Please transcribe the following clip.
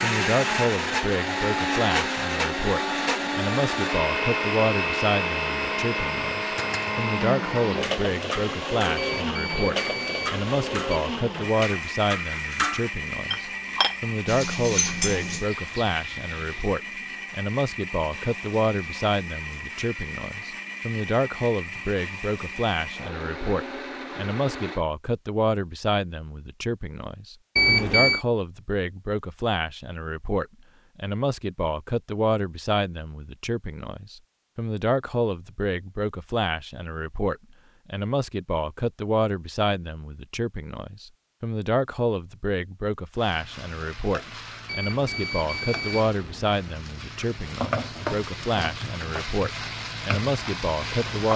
When the dark hull of the brig broke a flash on their report, and a musket ball cut the water beside them with a chirping noise. When the dark hull of the brig broke a flash on the report, and a musket ball cut the water beside them with a chirping noise. From the dark hull of the brig broke a flash and a report, and a musket ball cut the water beside them with a chirping noise. From the dark hull of the brig broke a flash and a report, and a musket ball cut the water beside them with a chirping noise. From the dark hull of the brig broke a flash and a report, and a musket ball cut the water beside them with a chirping noise. From the dark hull of the brig broke a flash and a report, and a musket ball cut the water beside them with a chirping noise. From the dark hull of the brig broke a flash and a report, and a musket ball cut the water beside them with a chirping noise. Broke a flash and a report, and a musket ball cut the water